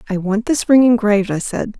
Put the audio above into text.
I want this ring engraved, I said.